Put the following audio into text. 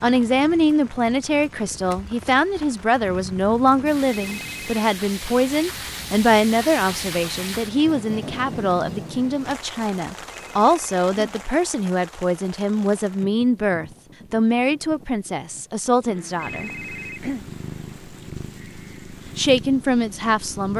On examining the planetary crystal, he found that his brother was no longer living, but had been poisoned, and by another observation that he was in the capital of the Kingdom of China. Also, that the person who had poisoned him was of mean birth, though married to a princess, a sultan's daughter. Shaken from its half-slumber,